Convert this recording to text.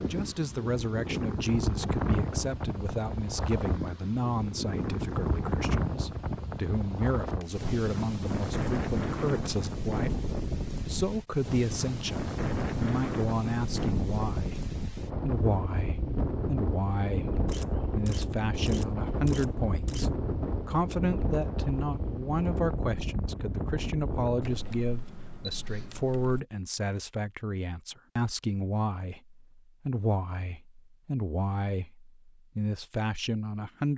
Just as the resurrection of Jesus could be accepted without misgiving by the non-scientific early Christians, to whom miracles appeared among the most frequent occurrences of life, so could the ascension. We might go on asking why, and why, and why, in this fashion on 100 points, confident that to not one of our questions could the Christian apologist give a straightforward and satisfactory answer. Asking why, and why, and why, in this fashion on 100